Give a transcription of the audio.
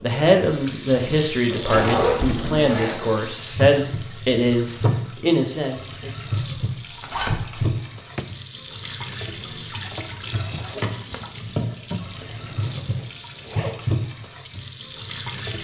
The head of the history department who planned this course says it is, in a sense,